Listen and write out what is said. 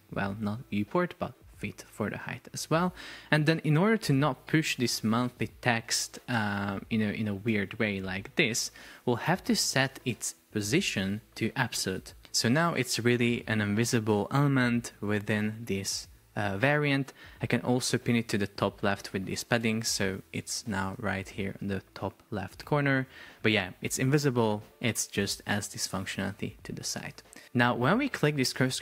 well, not viewport, but fit for the height as well. And then in order to not push this monthly text in a weird way like this, we'll have to set its position to absolute. So now it's really an invisible element within this variant. I can also pin it to the top left with these paddings, so it's now right here in the top left corner. But yeah, it's invisible, it's just as this functionality to the side. Now when we click this cursor